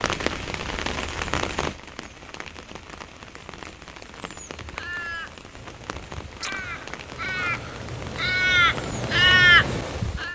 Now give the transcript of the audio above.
(no speech)